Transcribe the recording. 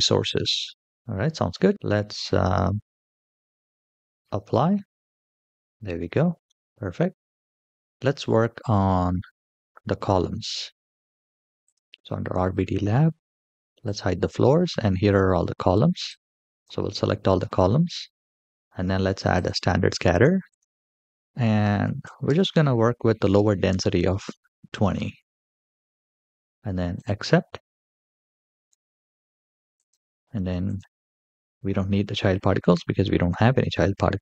resources. All right, sounds good. Let's apply. There we go. Perfect. Let's work on the columns. So under RBD Lab, let's hide the floors, and here are all the columns. So we'll select all the columns, and then let's add a standard scatter. And we're just going to work with the lower density of 20. And then accept. And then we don't need the child particles because we don't have any child